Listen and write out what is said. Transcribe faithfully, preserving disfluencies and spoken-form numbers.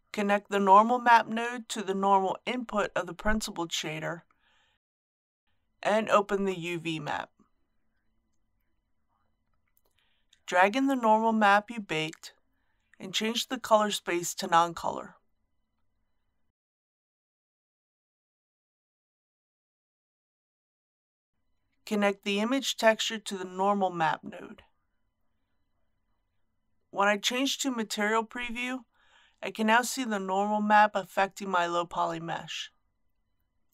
Connect the normal map node to the normal input of the principled shader and open the U V map. Drag in the normal map you baked and change the color space to non-color. Connect the image texture to the normal map node. When I change to Material Preview, I can now see the normal map affecting my low poly mesh.